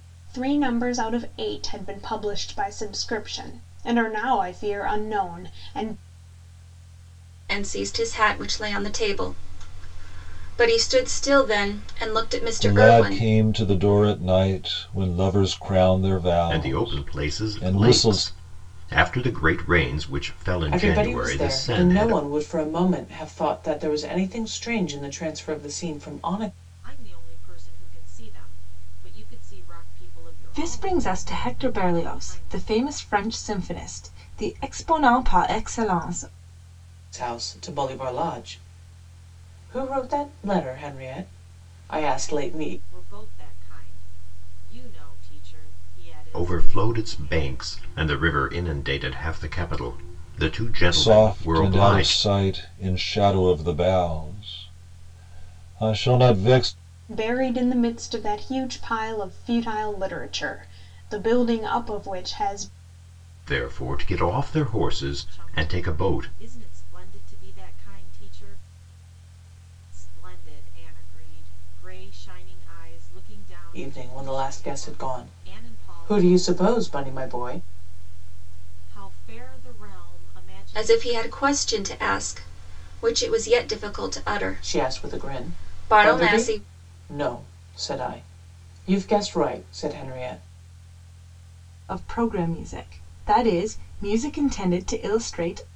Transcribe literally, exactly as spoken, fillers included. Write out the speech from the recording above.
Three numbers out of eight had been published by subscription, and are now, I fear, unknown, and and seized his hat which lay on the table. But he stood still then and looked at Mister The Irwin. Lad came to the door at night when lovers crown their vows, and the open places and whistles. After the great rains which fell in Everybody January, was there, the Seine and no one would for a moment have thought that there was anything strange in the transfer of the scene from Onyx. I'm the only person who can see them, but you could see rock people of your This own. brings us to Hector Berlioz, the famous French symphonist, the exponent par excellence. House to Bolivar Lodge. Who wrote that letter, Henriette? I asked late in the We're both that kind. You know, teacher, he added. Overflowed its banks, and the river inundated half the capital. The two gentlemen Soft were and obliged. Out of sight, in shadow of the boughs. I shall not vex. Buried in the midst of that huge pile of futile literature, the building up of which has therefore to get off their horses and take a boat. Isn't it splendid to be that kind, teacher? Splendid, Anne agreed, gray shining eyes looking down. Evening when the last guest had gone. Anne and Paul. Who do you suppose, Bunny, my boy? How fair the realm, imagine. As if he had a question to ask, which it was yet difficult to utter. She asked with a grin. Bartle Massey. No, said I. You've guessed right, said Henriette. Of program music. That is, music intended to illustrate